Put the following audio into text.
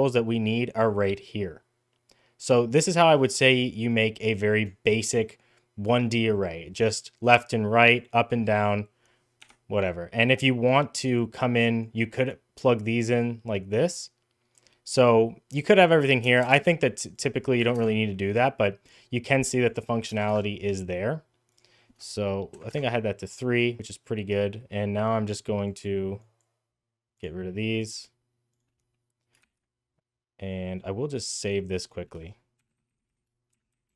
that we need are right here. So this is how I would say you make a very basic 1D array, just left and right, up and down, whatever. And if you want to come in, you could plug these in like this. So you could have everything here. I think that typically you don't really need to do that, but you can see that the functionality is there. So I think I had that to 3, which is pretty good. And now I'm just going to get rid of these. And I will just save this quickly.